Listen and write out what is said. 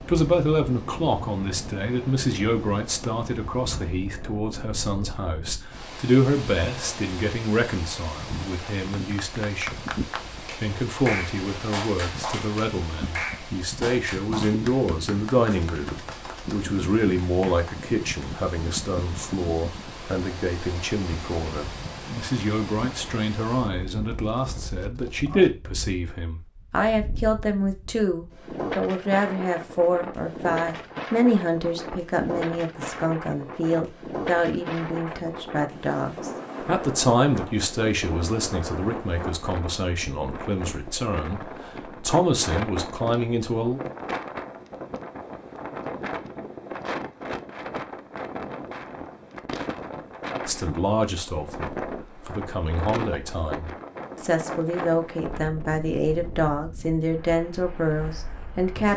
It was about 11 o'clock on this day that Mrs. Yeobright started across the heath towards her son's house to do her best in getting reconciled with him and Eustacia, in conformity with her words to the Reddlemen. Eustacia was indoors in the dining room, which was really more like a kitchen, having a stone floor and a gaping chimney corner. Mrs. Yeobright strained her eyes and at last said that she did perceive him. "I have killed them with 2, but would rather have 4 or 5. Many hunters pick up many of the skunk on the field without even being touched by the dogs." At the time that Eustacia was listening to the Rickmakers' conversation on Plym's return, Thomasin was climbing into a and largest of them for the coming holiday time. Successfully locate them by the aid of dogs in their dens or burrows and capture